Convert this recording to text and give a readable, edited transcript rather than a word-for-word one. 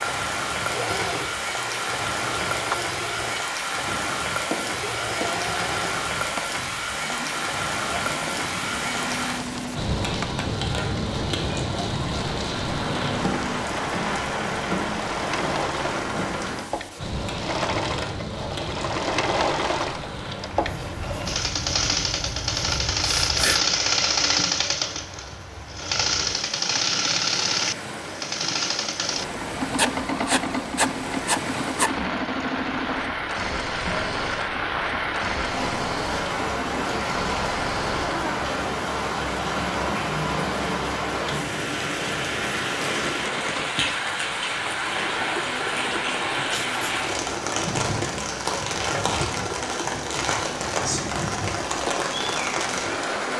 (no speech)